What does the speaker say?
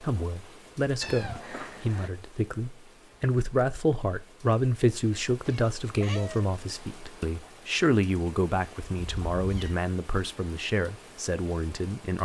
"Come, Will, let us go," he muttered thickly, and with wrathful heart Robin Fitzooth shook the dust of Gamewell from off his feet. "Surely you will go back with me tomorrow and demand the purse from the sheriff," said Warrington in